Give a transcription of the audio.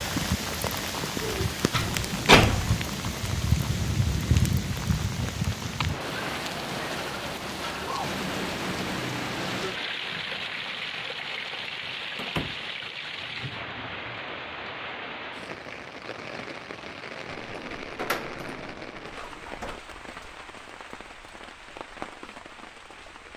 (no speech)